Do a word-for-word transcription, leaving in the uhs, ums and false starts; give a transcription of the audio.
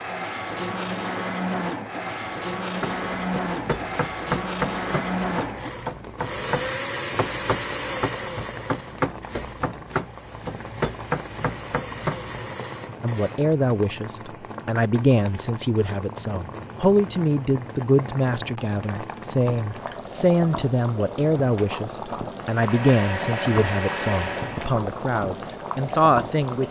Whate'er thou wishest, and I began, since he would have it so. Holy to me did the good master gather, saying, Say unto them whate'er thou wishest, and I began, since he would have it so. Upon the crowd, and saw a thing which